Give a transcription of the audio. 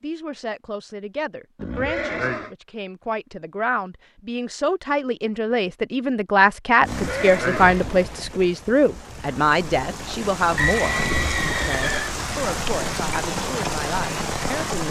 These were set closely together, the branches, which came quite to the ground, being so tightly interlaced that even the glass cat could scarcely find a place to squeeze through. At my death, she will have more. For of course I have ensured my life.